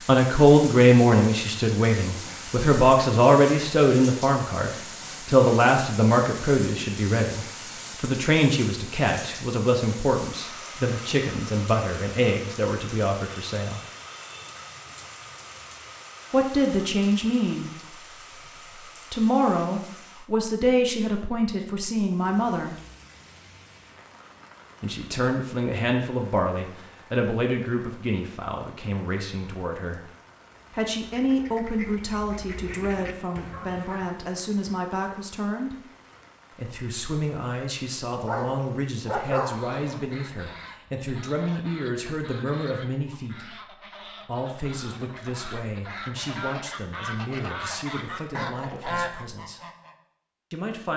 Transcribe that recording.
On a cold gray morning she stood waiting, with her boxes already stowed in the farm cart, till the last of the market produce should be ready, for the train she was to catch was of less importance than the chickens and butter and eggs that were to be offered for sale. What did the change mean? Tomorrow was the day she had appointed for seeing my mother. And she turned to fling a handful of barley at a belated group of guinea fowl that came racing toward her. Had she any open brutality to dread from Van Brandt as soon as my back was turned? And through swimming eyes she saw the long ridges of heads rise beneath her, and through drumming ears heard the murmur of many feet. All faces looked this way, and she watched them as a mirror to see the reflected light of his presence. She might find